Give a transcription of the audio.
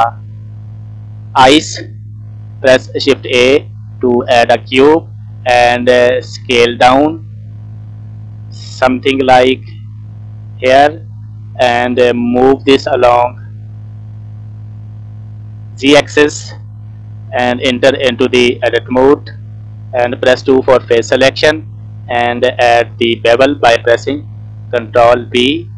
ice. Press Shift A to add a cube and scale down something like here and move this along Z-axis and enter into the edit mode and press 2 for face selection and add the bevel by pressing Ctrl B